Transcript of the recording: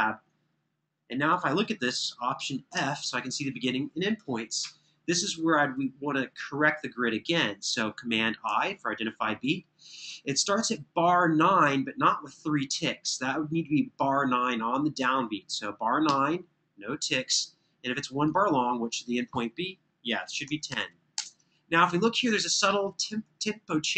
And now if I look at this, option F, so I can see the beginning and end points, this is where we want to correct the grid again. So Command I for identify beat. It starts at bar 9, but not with 3 ticks. That would need to be bar 9 on the downbeat. So bar 9, no ticks. And if it's 1 bar long, what should the endpoint be? Yeah, it should be 10. Now if we look here, there's a subtle tempo change.